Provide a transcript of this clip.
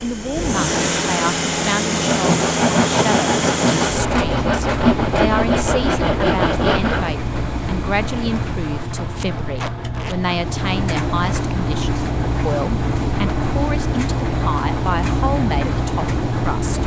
In Walmart, chaos is found in shelves full of shadows and extremes. They are in season about the end of April and gradually improve till February, when they attain their highest condition. Boil and pour it into the pie by a hole made at the top of the crust.